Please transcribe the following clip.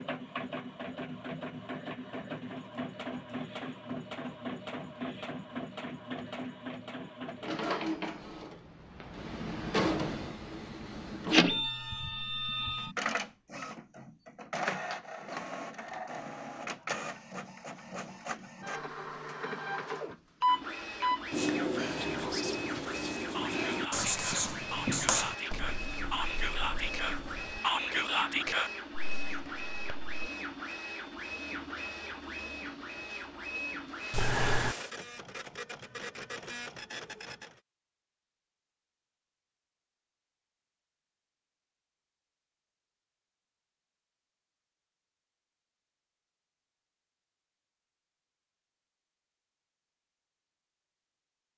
(no speech)